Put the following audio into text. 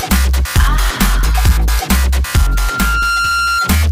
(no speech)